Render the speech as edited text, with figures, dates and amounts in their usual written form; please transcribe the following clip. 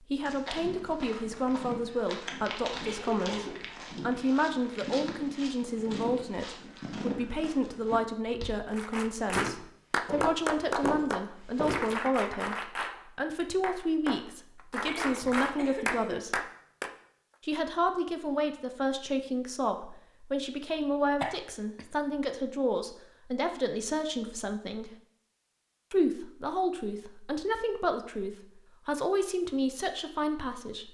He had obtained a copy of his grandfather's will at Doctors' Commons, and he imagined that all the contingencies involved in it would be patent to the light of nature and common sense. So Roger went up to London, and Osborne followed him, and for 2 or 3 weeks the Gibsons saw nothing of the brothers. She had hardly given way to the first choking sob when she became aware of Dixon standing at her drawers and evidently searching for something. Truth, the whole truth, and nothing but the truth, has always seemed to me such a fine passage.